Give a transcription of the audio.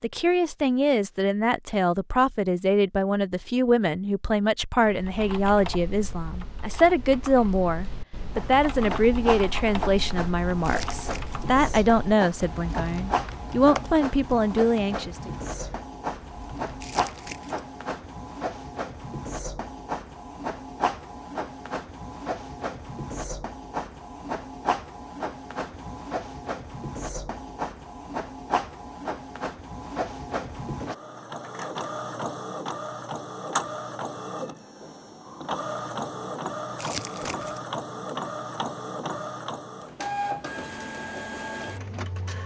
The curious thing is that in that tale the prophet is aided by one of the few women who play much part in the hagiology of Islam. I said a good deal more, but that is an abbreviated translation of my remarks. That I don't know, said Blinkiron. You won't find people unduly anxious to...